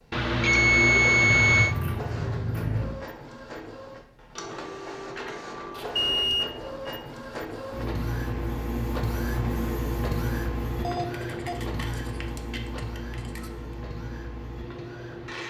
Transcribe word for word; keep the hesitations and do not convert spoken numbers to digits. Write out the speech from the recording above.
(no speech)